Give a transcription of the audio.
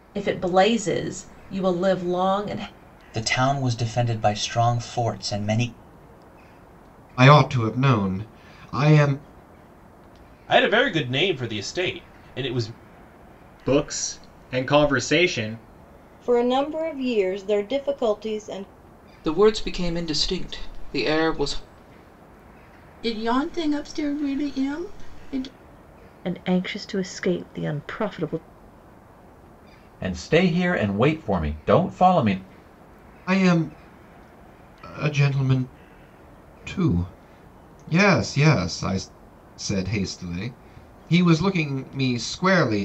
If it blazes, you will live long and... The town was defended by strong forts and many... I ought to have known. I had a very good name for the estate, and it was... Books and conversation. For a number of years, their difficulties and... The words became indistinct. The air was... Did yon thing upstairs really him? And anxious to escape the unprofitable... And stay here and wait for me. Don't follow me. I am... a gentleman, too. Yes, I said hastily. He was looking me squarely